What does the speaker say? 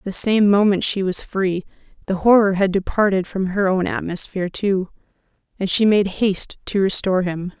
The same moment she was free, the horror had departed from her own atmosphere too, and she made haste to restore him.